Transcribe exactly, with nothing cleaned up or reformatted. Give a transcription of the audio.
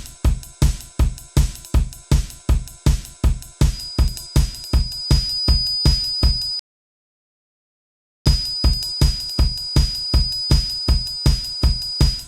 (no speech)